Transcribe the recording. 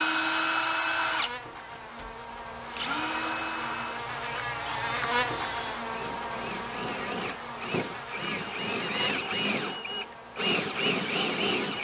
(no speech)